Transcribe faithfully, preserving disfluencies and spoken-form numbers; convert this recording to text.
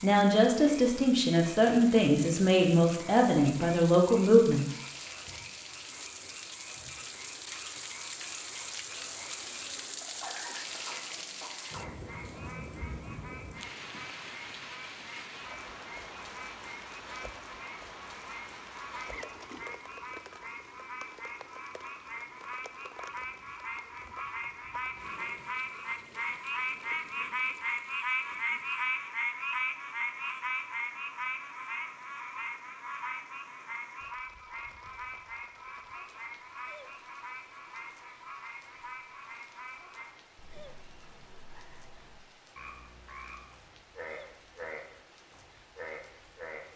Now, just as distinction of certain things is made most evident by their local movement,